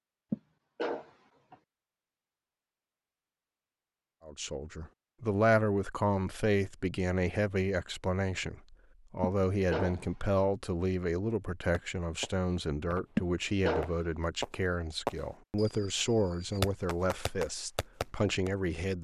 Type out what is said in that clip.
Soldier. The latter, with calm faith, began a heavy explanation. Although he had been compelled to leave a little protection of stones and dirt to which he had devoted much care and skill. With their swords and with their left fists, punching every head